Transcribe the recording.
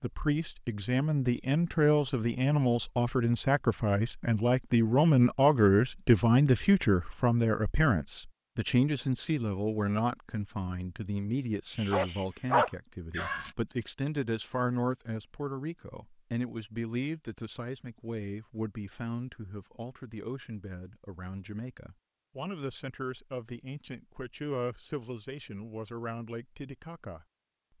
the priest examined the entrails of the animals offered in sacrifice and, like the Roman augurs, divined the future from their appearance. The changes in sea level were not confined to the immediate center of volcanic activity, but extended as far north as Puerto Rico, and it was believed that the seismic wave would be found to have altered the ocean bed around Jamaica. One of the centers of the ancient Quichua civilization was around Lake Titicaca.